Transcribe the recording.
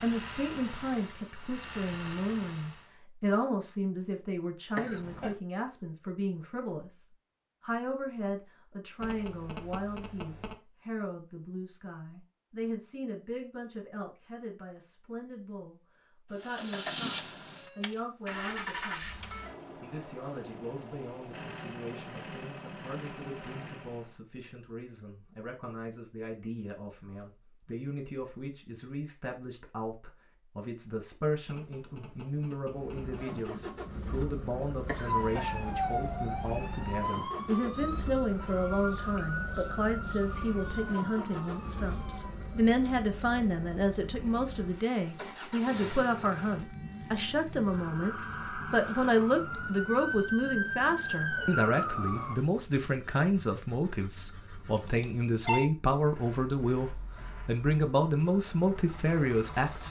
and the stately pines kept whispering and murmuring. It almost seemed as if they were chiding the quaking aspens for being frivolous. High overhead a triangle of wild geese harrowed the blue sky. They had seen a big bunch of elk headed by a splendid bull, but got no shot, and Yelf went out of the pack. This theology goes beyond the consideration of things according to the principle of sufficient reason, and recognizes the idea of man, the unity of which is re-established out of its dispersion into innumerable individuals through the bond of generation which holds them all together. It has been snowing for a long time, but Clyde says he will take me hunting when it stops. The men had to find them, and as it took most of the day, we had to put off our hunt. I shut them a moment, but when I looked, the grove was moving faster. Indirectly, the most different kinds of motives obtain in this way power over the will, and bring about the most multifarious acts